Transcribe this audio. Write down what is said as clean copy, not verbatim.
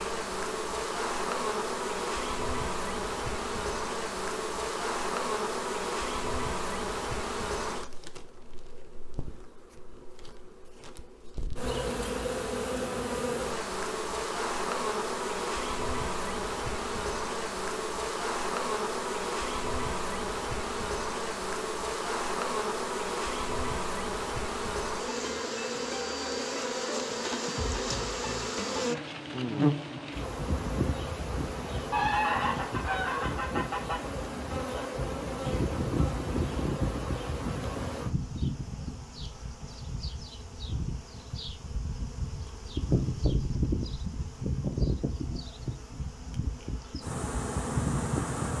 (no speech)